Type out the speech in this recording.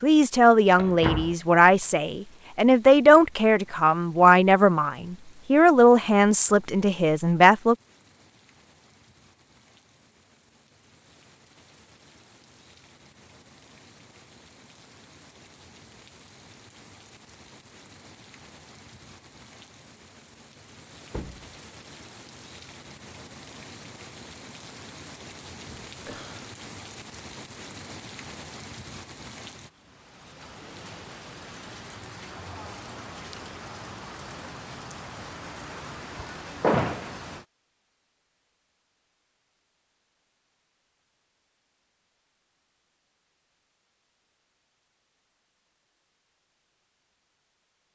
Please tell the young ladies what I say, and if they don't care to come, why, never mind." Here a little hand slipped into his, and Beth looked